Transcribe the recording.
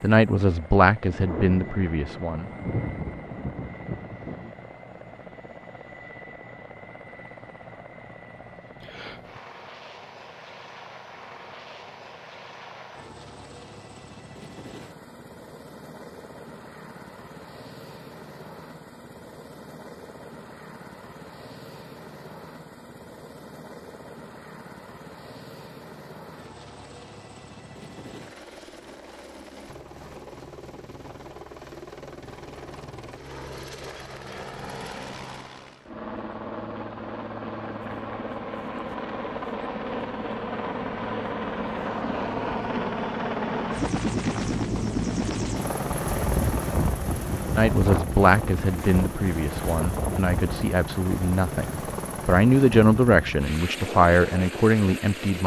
The night was as black as had been the previous one. The night was as black as had been the previous one, and I could see absolutely nothing. But I knew the general direction in which to fire and accordingly emptied